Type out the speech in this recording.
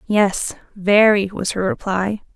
"Yes, very," was her reply.